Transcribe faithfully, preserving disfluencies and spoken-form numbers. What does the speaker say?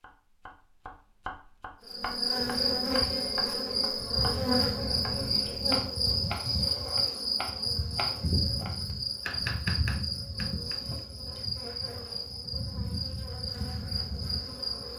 (no speech)